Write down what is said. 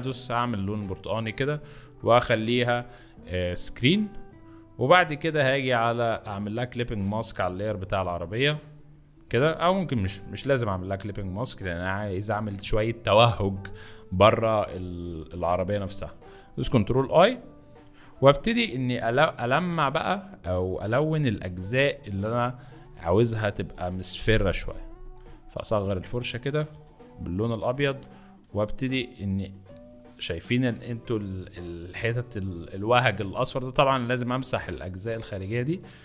ادوس هعمل لون برتقاني كده واخليها سكرين، وبعد كده هاجي على اعمل لها كليبنج ماسك على اللاير بتاع العربيه كده، او ممكن مش لازم اعمل لها كليبنج ماسك لان انا عايز اعمل شويه توهج بره العربيه نفسها. دوس كنترول اي وابتدي اني المع بقى او الون الاجزاء اللي انا عاوزها تبقى مصفره شويه، فاصغر الفرشه كده باللون الابيض وابتدي اني شايفين ان انتوا الحتت الوهج الاصفر ده، طبعا لازم امسح الاجزاء الخارجيه دي